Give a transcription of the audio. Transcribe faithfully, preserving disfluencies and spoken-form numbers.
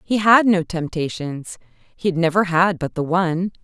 He had no temptations. He had never had but the one.